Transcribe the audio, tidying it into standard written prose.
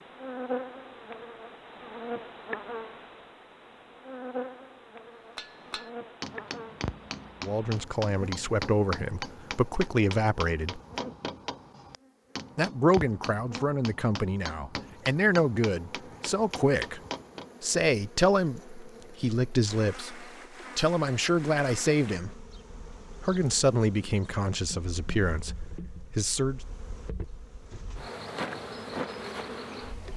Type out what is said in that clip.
Waldron's calamity swept over him, but quickly evaporated. That Brogan crowd's running the company now, and they're no good. So quick. Say, tell him... He licked his lips. Tell him I'm sure glad I saved him. Hargan suddenly became conscious of his appearance. His surge...